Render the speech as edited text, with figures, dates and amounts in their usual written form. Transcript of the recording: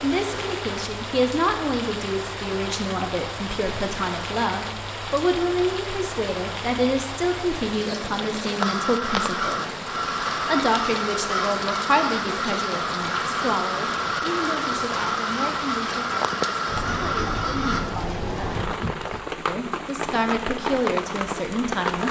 In this communication, he has not only deduced the original of it from pure platonic love, but would remain persuaded that it is still continued upon the same mental principle; a doctrine which the world will hardly be credulous enough to swallow, even though he should offer more convincing arguments to support it than he can find. The scarlet peculiar to a certain time